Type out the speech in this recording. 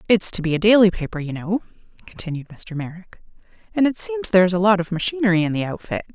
"It's to be a daily paper, you know," continued Mr. Merrick, "and it seems there's a lot of machinery in the outfit.